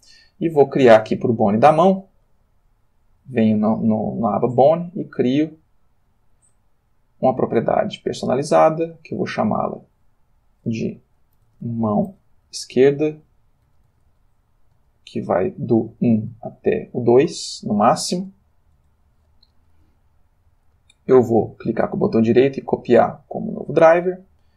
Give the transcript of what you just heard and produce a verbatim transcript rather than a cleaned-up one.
E vou criar aqui para o Bone da mão. Venho no, no, na aba Bone e crio uma propriedade personalizada, que eu vou chamá-la de mão esquerda, que vai do um até o dois, no máximo. Eu vou clicar com o botão direito e copiar como novo driver.